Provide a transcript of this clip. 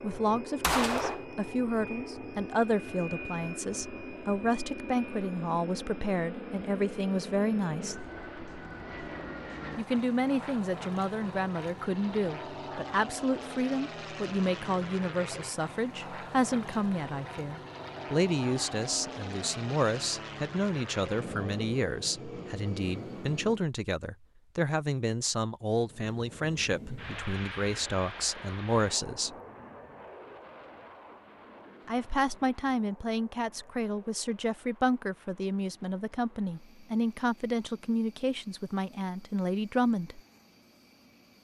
With logs of trees, a few hurdles, and other field appliances, a rustic banqueting hall was prepared, and everything was very nice. You can do many things that your mother and grandmother couldn't do, but absolute freedom, what you may call universal suffrage, hasn't come yet, I fear. Lady Eustace and Lucy Morris had known each other for many years, had indeed been children together, there having been some old family friendship between the Greystocks and the Morrises. I have passed my time in playing cat's cradle with Sir Geoffrey Bunker for the amusement of the company, and in confidential communications with my aunt and Lady Drummond.